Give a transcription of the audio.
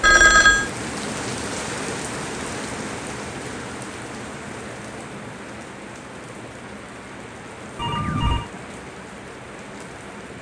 (no speech)